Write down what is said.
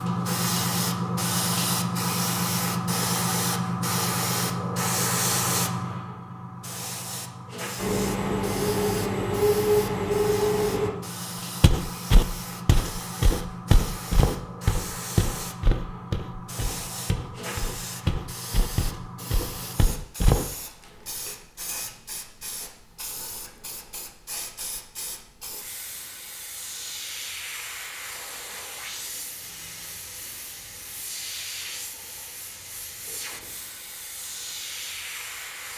(no speech)